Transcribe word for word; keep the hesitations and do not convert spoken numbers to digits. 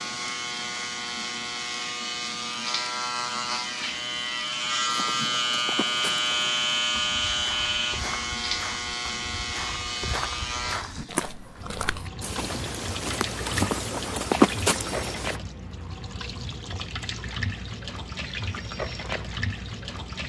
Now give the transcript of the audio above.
(no speech)